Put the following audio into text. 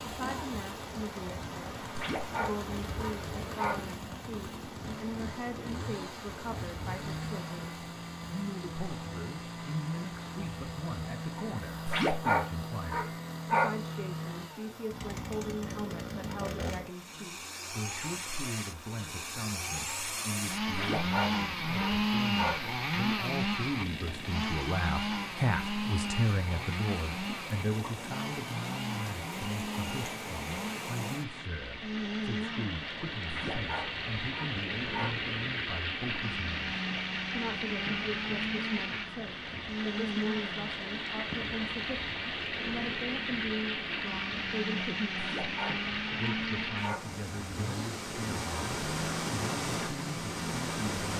Ferdinand immediately, golden fruit and flowering feet, and her head and face were covered by her slippers. Near the post bridge, in the next street but one at the corner, George inquired. Besides Jason, Theseus was holding the helmet that held the dragon's teeth. For a short period of blank astonishment, in which the old man then all three burst into a laugh. Cat was tearing at the board, and there was a sound of non-magic amongst the host drum. "My dear sir," said Scrooge, quickening his pace, and taking the old gentleman by both his hands. "Do not forget to give just this moment said, that this morning's lessons ought to have been sufficient, and that if they had been doing wrong, they would have taken us." Both the fire together with the old spirit,